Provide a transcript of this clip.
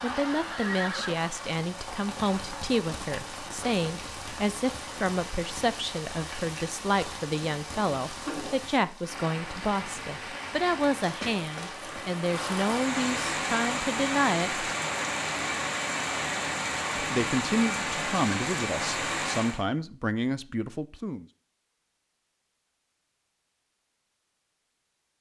When they left the mill, she asked Annie to come home to tea with her, saying, as if from a perception of her dislike for the young fellow, that Jack was going to Boston. But I was a hand, and there's no use trying to deny it. They continued to come and visit us, sometimes bringing us beautiful plumes.